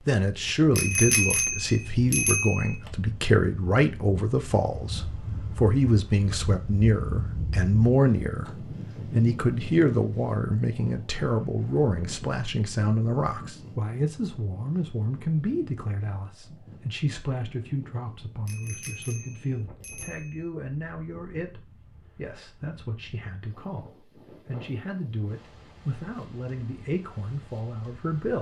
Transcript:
Then it surely did look as if he were going to be carried right over the falls, for he was being swept nearer and more near, and he could hear the water making a terrible roaring, splashing sound on the rocks. "Why, it's as warm can be," declared Alice, and she splashed a few drops upon the rooster so he could feel it. "Tagged you, and now you're it?" Yes, that's what she had to call, and she had to do it without letting the acorn fall out of her bill.